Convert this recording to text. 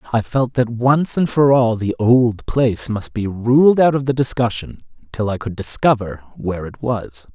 I felt that once and for all the old place must be ruled out of the discussion till I could discover where it was.